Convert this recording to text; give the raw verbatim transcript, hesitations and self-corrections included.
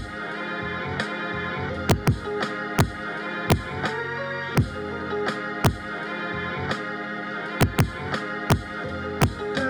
(no speech)